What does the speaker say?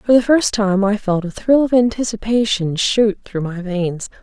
For the first time, I felt a thrill of anticipation shoot through my veins.